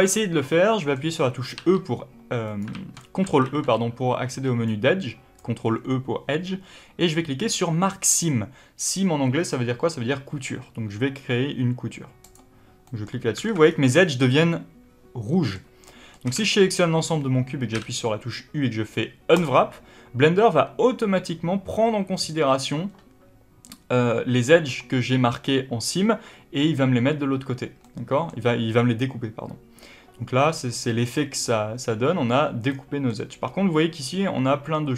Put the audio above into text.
On va essayer de le faire, je vais appuyer sur la touche E pour CTRL E pardon, pour accéder au menu d'Edge, CTRL E pour Edge, et je vais cliquer sur Mark Seam. Seam en anglais ça veut dire quoi? Ça veut dire couture, donc je vais créer une couture. Donc, je clique là-dessus, vous voyez que mes edges deviennent rouges. Donc si je sélectionne l'ensemble de mon cube et que j'appuie sur la touche U et que je fais Unwrap, Blender va automatiquement prendre en considération les edges que j'ai marqués en seam et il va me les mettre de l'autre côté. D'accord? Il va me les découper, pardon. Donc là, c'est l'effet que ça donne, on a découpé nos edges. Par contre, vous voyez qu'ici, on a plein de